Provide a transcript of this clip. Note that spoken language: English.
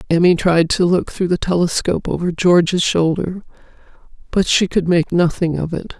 Emmy tried to look through the telescope over George's shoulder, but she could make nothing of it.